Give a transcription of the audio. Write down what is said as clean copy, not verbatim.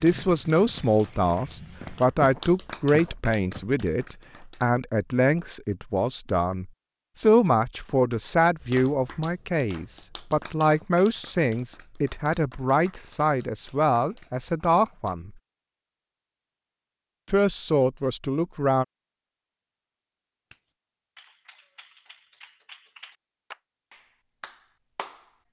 This was no small task, but I took great pains with it, and at length it was done. So much for the sad view of my case. But like most things, it had a bright side as well as a dark one. First thought was to look round.